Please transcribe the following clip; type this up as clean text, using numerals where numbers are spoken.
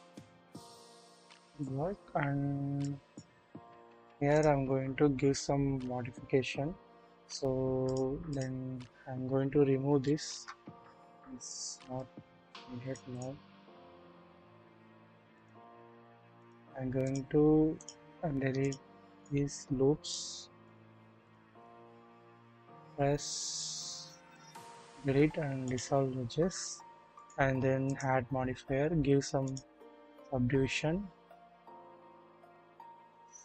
work, and here I'm going to give some modification. So then I'm going to remove this. It's not needed now. I'm going to delete these loops. Press delete and dissolve edges, and then add modifier, give some subdivision.